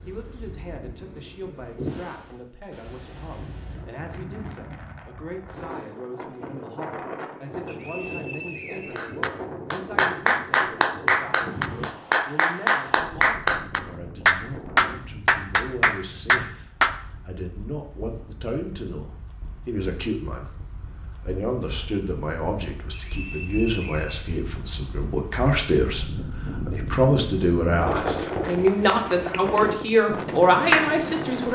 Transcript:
He lifted his hand and took the shield by its strap from the peg on which it hung, and as he did so, a great sigh arose from within the hall, as if at one time many sleepers awoke. This sigh did not say this to the doctor, when now for I did not want him to know I was safe. I did not want the town to know. He was a cute man, and he understood that my object was to keep the news of my escape from Sir Grimwood Carstairs, and he promised to do what I asked. I knew not that thou wert here, or I and my sisters would